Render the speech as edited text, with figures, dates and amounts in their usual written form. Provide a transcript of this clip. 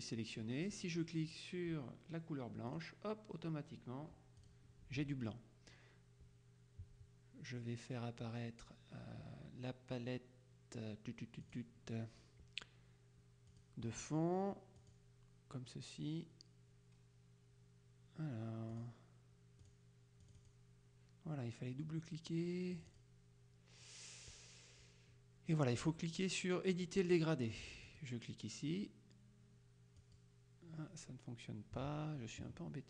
sélectionné. Si je clique sur la couleur blanche, hop, automatiquement, j'ai du blanc. Je vais faire apparaître la palette de fond, comme ceci. Alors, voilà, il fallait double-cliquer. Et voilà, il faut cliquer sur éditer le dégradé. Je clique ici. Ah, ça ne fonctionne pas, je suis un peu embêté.